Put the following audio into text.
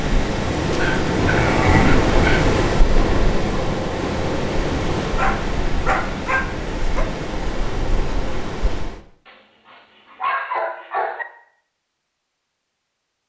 (no speech)